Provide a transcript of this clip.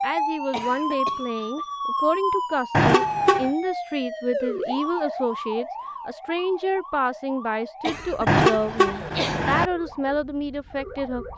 As he was one day playing, according to custom, in the streets with his evil associates, a stranger passing by stood to observe him. That or the smell of the meat affected her